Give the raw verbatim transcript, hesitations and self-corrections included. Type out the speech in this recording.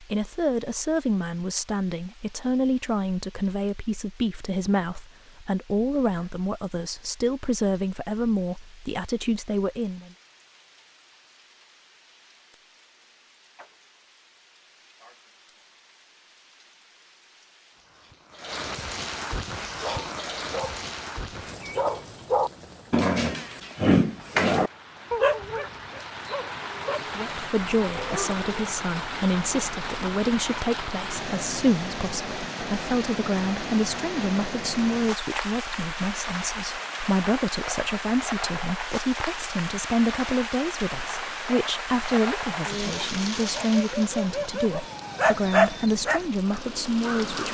In a third, a serving man was standing, eternally trying to convey a piece of beef to his mouth, and all around them were others, still preserving for evermore the attitudes they were in. For joy at the sight of his son, and insisted that the wedding should take place as soon as possible. I fell to the ground, and the stranger muttered some words which robbed me of my senses. My brother took such a fancy to him that he pressed him to spend a couple of days with us, which, after a little hesitation, the stranger consented to do. The ground, and the stranger muttered some words which